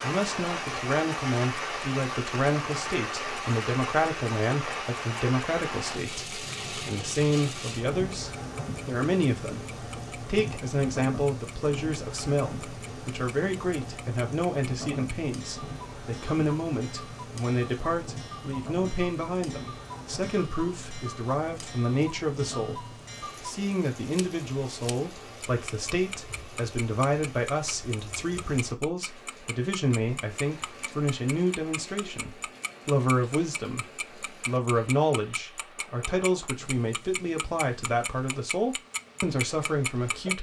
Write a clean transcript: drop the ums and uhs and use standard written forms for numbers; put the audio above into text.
I must not the tyrannical man be like the tyrannical state, and the democratical man like the democratical state. And the same of the others? There are many of them. Take as an example the pleasures of smell, which are very great and have no antecedent pains. They come in a moment, and when they depart, leave no pain behind them. The second proof is derived from the nature of the soul, seeing that the individual soul, like the state, has been divided by us into 3 principles. The division may, I think, furnish a new demonstration. Lover of wisdom, lover of knowledge, are titles which we may fitly apply to that part of the soul. Are suffering from acute